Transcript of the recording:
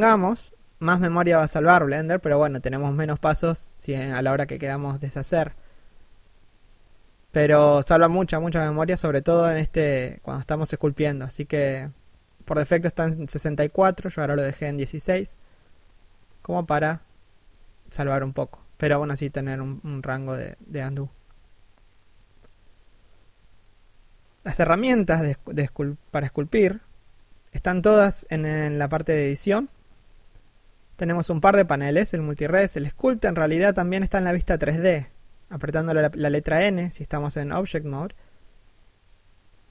tengamos, más memoria va a salvar Blender, pero bueno, tenemos menos pasos a la hora que queramos deshacer. Pero salva mucha memoria, sobre todo en cuando estamos esculpiendo. Así que por defecto está en 64, yo ahora lo dejé en 16, como para salvar un poco. Pero aún así tener un rango de undo. Las herramientas para esculpir están todas en la parte de edición. Tenemos un par de paneles, el multires, el sculpt en realidad también está en la vista 3D. Apretando la letra N, si estamos en Object Mode,